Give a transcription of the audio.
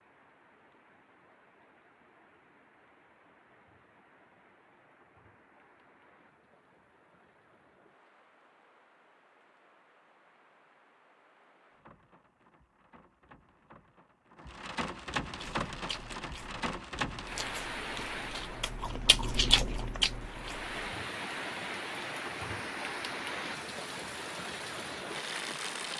(no speech)